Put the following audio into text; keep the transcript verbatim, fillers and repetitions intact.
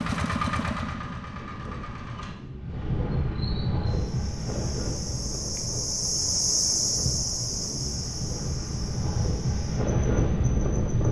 (no speech)